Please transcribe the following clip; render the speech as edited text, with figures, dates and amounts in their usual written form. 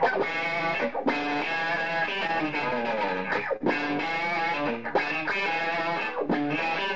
(no speech)